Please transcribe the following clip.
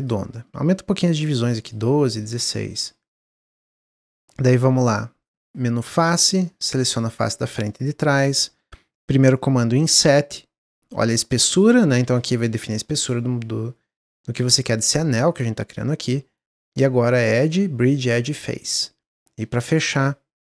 redonda. Aumenta um pouquinho as divisões aqui, 12, 16. Daí vamos lá. Menu face, seleciona a face da frente e de trás. Primeiro comando inset. Olha a espessura, né? Então aqui vai definir a espessura do que você quer desse anel que a gente está criando aqui. E agora Edge, Bridge, Edge, Face. E para fechar,